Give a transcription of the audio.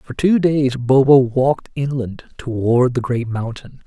For 2 days, Bobo walked inland toward the great mountain.